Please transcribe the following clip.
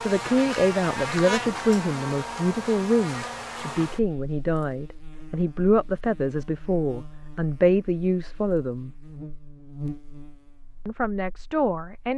So the king gave out that whoever could bring him the most beautiful ring should be king when he died, and he blew up the feathers as before, and bade the youths follow them. From next door, and